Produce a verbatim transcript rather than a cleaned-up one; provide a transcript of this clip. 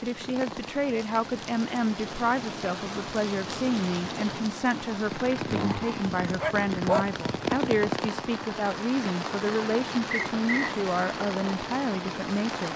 But if she has betrayed it, how could M M deprive herself of the pleasure of seeing me, and consent to her place being taken by her friend and rival? Now, dearest, you speak without reason, for the relations between you two are of an entirely different nature.